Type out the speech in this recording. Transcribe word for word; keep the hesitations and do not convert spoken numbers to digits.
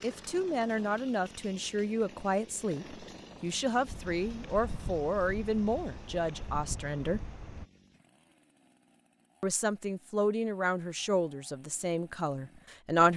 If two men are not enough to ensure you a quiet sleep, you shall have three, or four, or even more, Judge Ostrander. There was something floating around her shoulders of the same color, and on